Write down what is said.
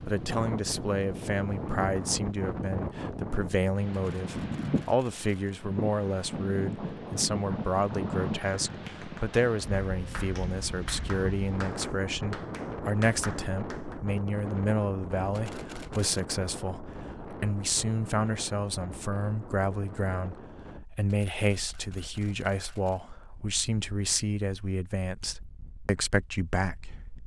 but a telling display of family pride seemed to have been the prevailing motive. All the figures were more or less rude, and some were broadly grotesque, but there was never any feebleness or obscurity in the expression. Our next attempt, made near the middle of the valley, was successful, and we soon found ourselves on firm, gravelly ground, and made haste to the huge ice wall, which seemed to recede as we advanced. "I expect you back,"